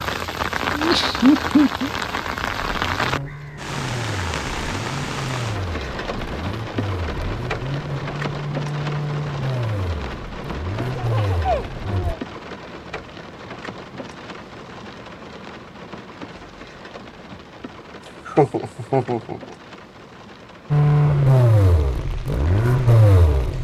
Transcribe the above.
(no speech)